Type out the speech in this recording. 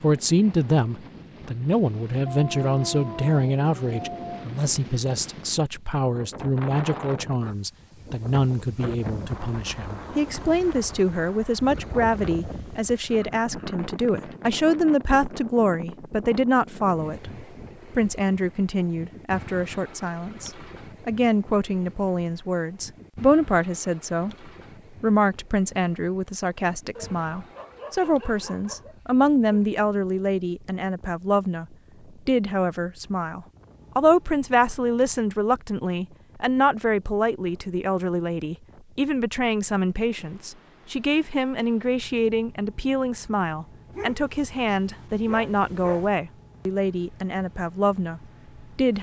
for it seemed to them that no one would have ventured on so daring an outrage unless he possessed such powers through magic or charms that none could be able to punish him. He explained this to her with as much gravity as if she had asked him to do it. "I showed them the path to glory, but they did not follow it," Prince Andrew continued after a short silence, again quoting Napoleon's words. "Bonaparte has said so," remarked Prince Andrew with a sarcastic smile. Several persons, among them the elderly lady and Anna Pávlovna, did, however, smile. Although Prince Vasíli listened reluctantly and not very politely to the elderly lady, even betraying some impatience, she gave him an ingratiating and appealing smile and took his hand that he might not go away. The lady and Anna Pávlovna did